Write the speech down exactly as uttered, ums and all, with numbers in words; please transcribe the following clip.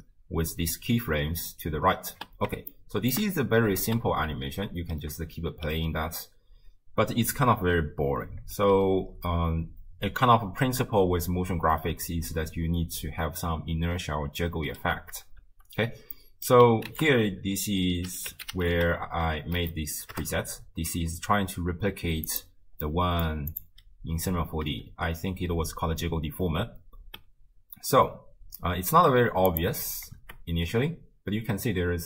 with these keyframes to the right. Okay, so this is a very simple animation. You can just keep playing that, but it's kind of very boring. So um, a kind of principle with motion graphics is that you need to have some inertia or jiggle effect. Okay, so here this is where I made this preset. This is trying to replicate the one in Cinema four D. I think it was called Jiggle Deformer. So uh, it's not very obvious initially, but you can see there is